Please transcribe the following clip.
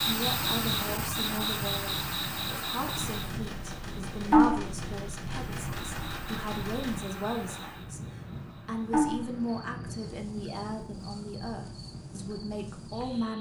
What other works in all the world, with hearts so fleet, is the marvellous horse Pegasus, who had wings as well as legs, and was even more active in the air than on the earth, as would make all manner